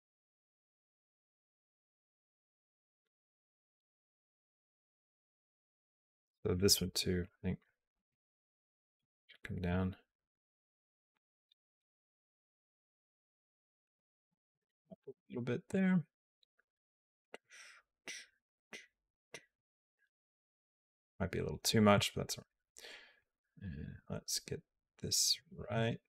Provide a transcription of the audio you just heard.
So this one too, I think. Come down. Up a little bit there. Might be a little too much, but that's all right. And let's get this right.